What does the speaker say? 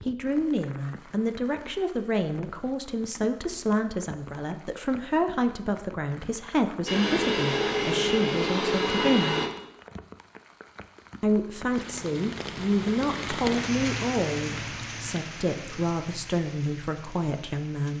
He drew nearer, and the direction of the rain caused him so to slant his umbrella that from her height above the ground his head was invisible, as she was also to him. "Now, Fancy, you've not told me all," said Dick rather sternly for a quiet young man.